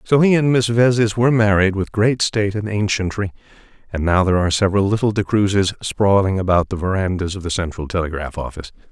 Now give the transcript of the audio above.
So he and Miss Vezes were married with great state and ancientry, and now there are several little de Cruzes sprawling about the verandas of the Central Telegraph Office.